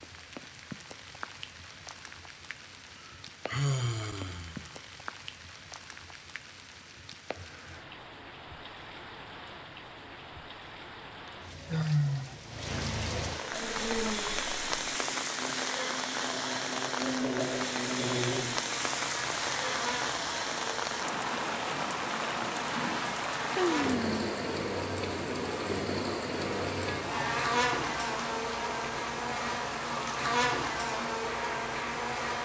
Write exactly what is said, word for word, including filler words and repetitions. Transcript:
(no speech)